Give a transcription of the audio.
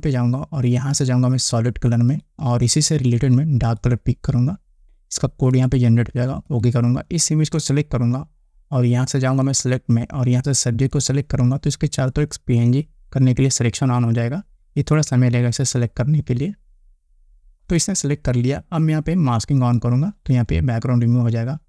पे जाऊंगा और यहाँ से जाऊंगा मैं सॉलिड कलर में और इसी से रिलेटेड मैं डार्क कलर पिक करूँगा। इसका कोड यहाँ पे जनरेट हो जाएगा, ओके करूँगा। इस इमेज को सिलेक्ट करूँगा और यहाँ से जाऊँगा मैं सिलेक्ट में और यहाँ से सब्जेक्ट को सिलेक्ट करूँगा तो इसके चारों तरफ PNG करने के लिए सिलेक्शन ऑन हो जाएगा। ये थोड़ा समय लगेगा इसे सेलेक्ट करने के लिए। तो इसने सेलेक्ट कर लिया। अब मैं यहाँ पे मास्किंग ऑन करूँगा तो यहाँ पे बैकग्राउंड रिमूव हो जाएगा।